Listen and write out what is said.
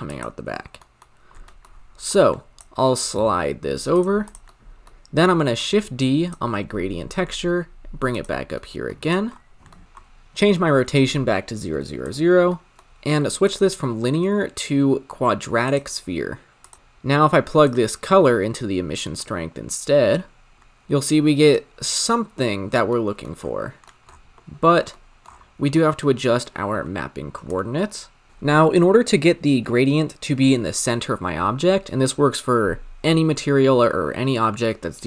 coming out the back. So I'll slide this over. Then I'm going to Shift D on my gradient texture, bring it back up here again, change my rotation back to 0, 0, 0, and switch this from linear to quadratic sphere. Now if I plug this color into the emission strength instead, you'll see we get something that we're looking for. But we do have to adjust our mapping coordinates. Now in order to get the gradient to be in the center of my object, and this works for any material or any object that's